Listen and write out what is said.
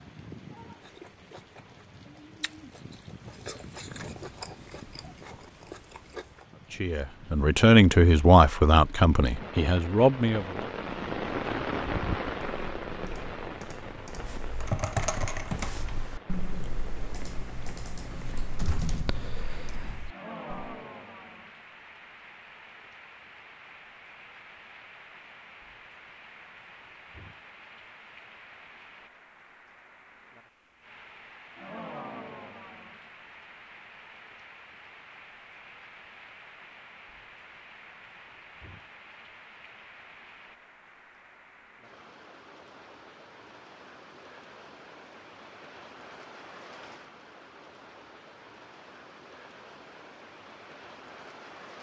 Cheer, and returning to his wife without company. He has robbed me of...